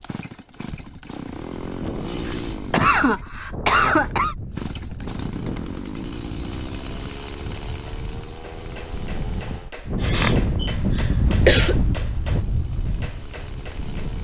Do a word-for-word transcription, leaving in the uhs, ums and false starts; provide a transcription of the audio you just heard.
(no speech)